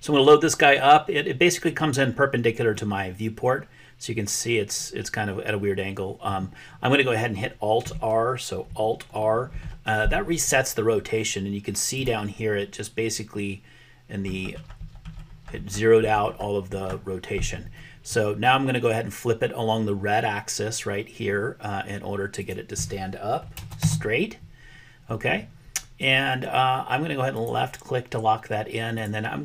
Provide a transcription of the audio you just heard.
So I'm going to load this guy up. It basically comes in perpendicular to my viewport. So you can see it's kind of at a weird angle. I'm going to go ahead and hit Alt-R. So Alt-R. That resets the rotation. And you can see down here it just basically it zeroed out all of the rotation. So now I'm going to go ahead and flip it along the red axis right here in order to get it to stand up straight. Okay. And I'm going to go ahead and left click to lock that in. And then I'm